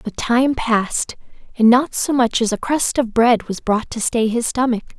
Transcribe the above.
But time passed, and not so much as a crust of bread was brought to stay his stomach.